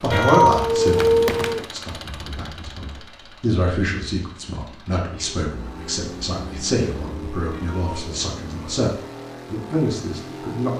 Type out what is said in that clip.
However, these are official secrets, Mark, not to be spoken of, except as I may say upon the prerogative of the subject himself. The premise is that